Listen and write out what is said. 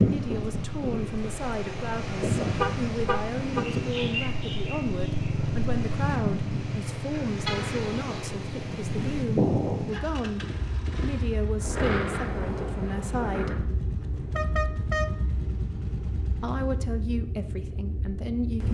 Lydia was torn from the side of Glaucus, who with Ione was borne rapidly onward, and when the crowd, whose forms they saw not, so thick was the gloom, were gone, Lydia was still separated from their side. I will tell you everything, and then you can